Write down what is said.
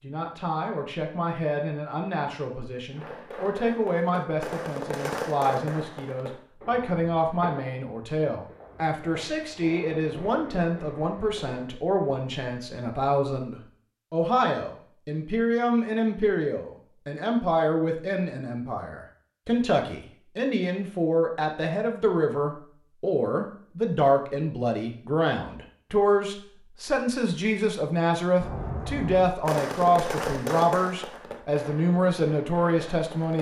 Do not tie or check my head in an unnatural position, or take away my best defense against flies and mosquitoes by cutting off my mane or tail. After 60, it is 0.1% or 1 chance in 1,000. Ohio, Imperium in Imperio, an empire within an empire. Kentucky, Indian for at the head of the river, or the dark and bloody ground. Tours sentences Jesus of Nazareth to death on a cross between robbers, as the numerous and notorious testimony